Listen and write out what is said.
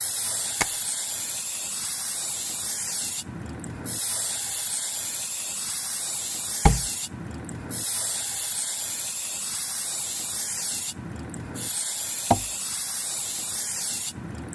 (no speech)